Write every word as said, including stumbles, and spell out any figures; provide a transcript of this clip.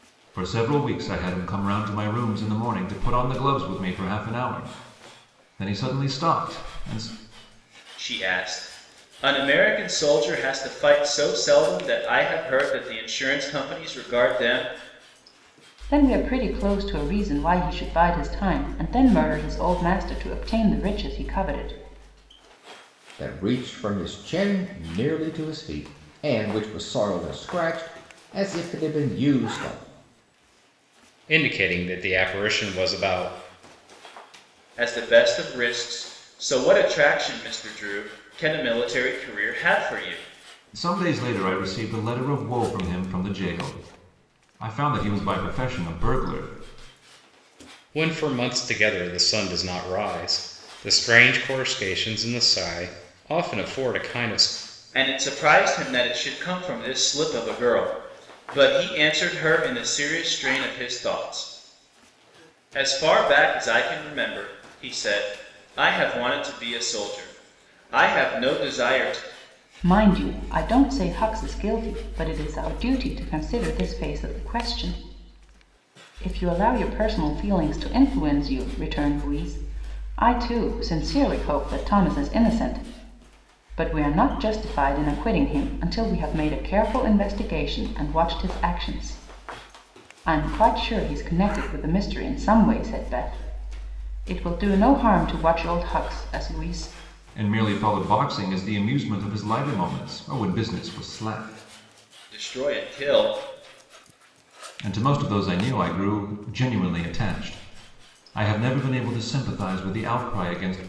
For several weeks I had him come round to my rooms in the morning to put on the gloves with me for half an hour. Then he suddenly stopped and... She asked, "An American soldier has to fight so seldom that I have heard that the insurance companies regard them..." "Then we are pretty close to a reason why he should bide his time and then murder his old master to obtain the riches he coveted." That reached from his chin nearly to his feet, and which was soiled and scratched as if it had been used up, indicating that the apparition was about as the best of risks. So what attraction, Mister Drew, can a military career have for you? Some days later I received a letter of woe from him from the jail. I found that he was by profession a burglar. When for months together the sun does not rise, the strange coruscations in the sky often afford a kind of... And it surprised him that it should come from this slip of a girl, but he answered her in the serious strain of his thoughts. "As far back as I can remember," he said, "I have wanted to be a soldier. I have no desire to..." Mind you, I don't say Hucks is guilty, but it is our duty to consider this phase of the question. "If you allow your personal feelings to influence you," returned Louise, "I too sincerely hope that Thomas is innocent. But we are not justified in acquitting him until we have made a careful investigation and watched his actions." "I'm quite sure he's connected with the mystery in some way," said Beth. "It will do no harm to watch old Hucks, as Louise..." And merely followed boxing as the amusement of his lighter moments, or when business was slack. "Destroy and kill." And to most of those I knew I grew genuinely attached. I have never been able to sympathize with the outcry against